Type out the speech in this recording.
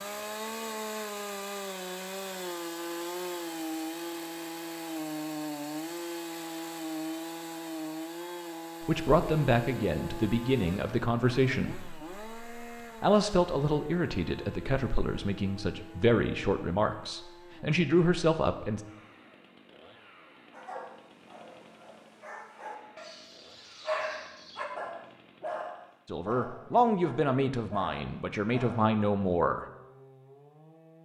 which brought them back again to the beginning of the conversation. Alice felt a little irritated at the caterpillars making such very short remarks, and she drew herself up and Silver, long you've been a mate of mine, but you're mate of mine no more.